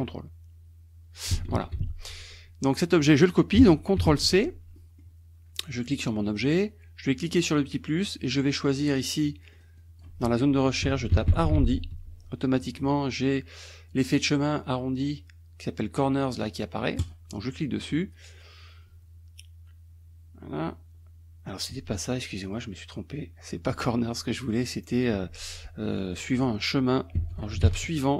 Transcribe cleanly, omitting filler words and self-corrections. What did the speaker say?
contrôle. Voilà. Donc cet objet, je le copie, donc CTRL-C, je clique sur mon objet, je vais cliquer sur le petit plus, et je vais choisir ici, dans la zone de recherche, je tape arrondi. Automatiquement, j'ai l'effet de chemin arrondi, qui s'appelle Corners, là, qui apparaît. Donc je clique dessus. Voilà. Alors c'était pas ça, excusez-moi, je me suis trompé. C'est pas Corners ce que je voulais, c'était suivant un chemin. Alors je tape suivant.